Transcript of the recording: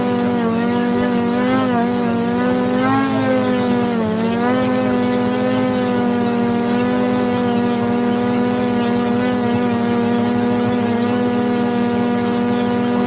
(no speech)